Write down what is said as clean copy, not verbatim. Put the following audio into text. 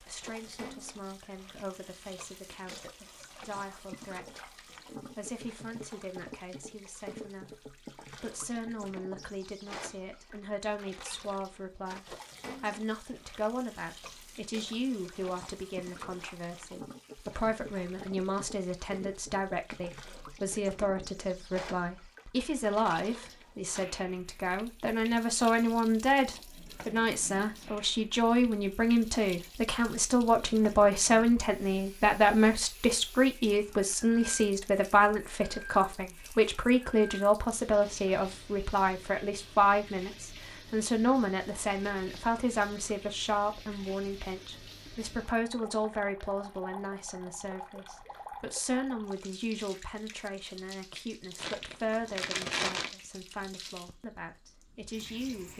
A strange little smile came over the face of the Count at this direful threat. As if he fancied in that case he was safe enough. But Sir Norman luckily did not see it, and heard only the suave reply. I have nothing to go on about. It is you who are to begin the controversy. The private room and your master's attendants directly, was the authoritative reply. If he's alive, he said, turning to go, then I never saw anyone dead. Good night, sir. I wish you joy when you bring him to. The Count was still watching the boy so intently that most discreet youth was suddenly seized with a violent fit of coughing, which precluded all possibility of reply for at least 5 minutes, and Sir Norman at the same moment felt his arm receive a sharp and warning pinch. This proposal was all very plausible and nice on the surface, but Sir Norman, with his usual penetration and acuteness, looked further than the surface and found a flaw about. It is you